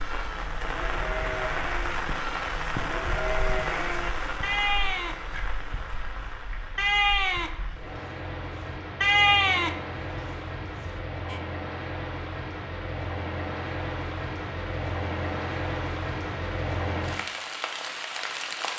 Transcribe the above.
(no speech)